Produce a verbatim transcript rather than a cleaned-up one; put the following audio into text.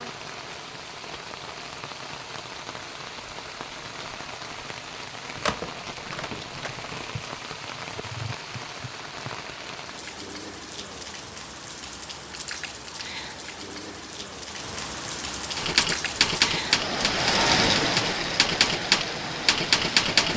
(no speech)